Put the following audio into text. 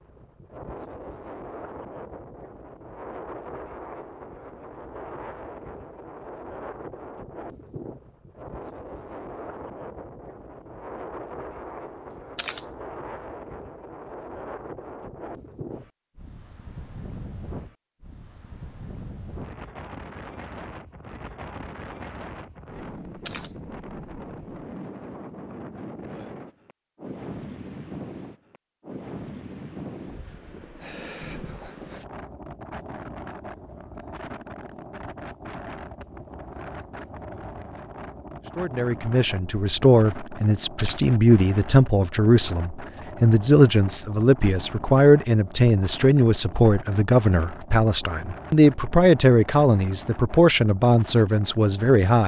Extraordinary commission to restore in its pristine beauty the Temple of Jerusalem, and the diligence of Alypius required and obtained the strenuous support of the governor of Palestine. In the proprietary colonies, the proportion of bond servants was very high.